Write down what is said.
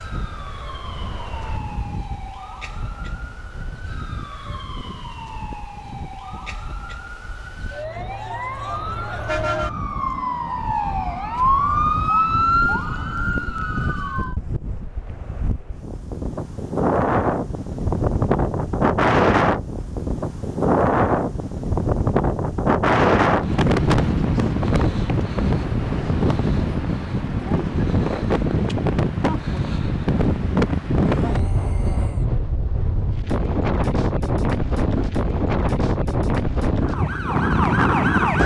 (no speech)